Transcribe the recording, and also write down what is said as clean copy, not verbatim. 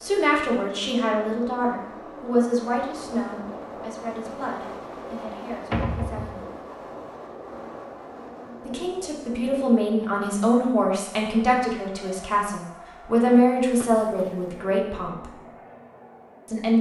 Soon afterwards she had a little daughter, who was as white as snow, as red as blood, and had hair as black as ebony. The king took the beautiful maiden on his own horse and conducted her to his castle, where the marriage was celebrated with great pomp.